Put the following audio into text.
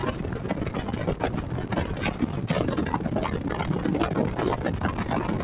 (no speech)